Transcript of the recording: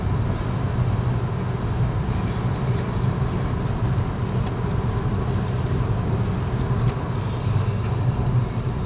(no speech)